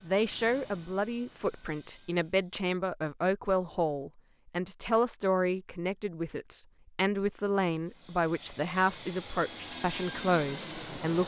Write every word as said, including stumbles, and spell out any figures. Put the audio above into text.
They show a bloody footprint in a bedchamber of Oakwell Hall, and tell a story connected with it, and with the lane by which the house is approached. Fashion clothes and look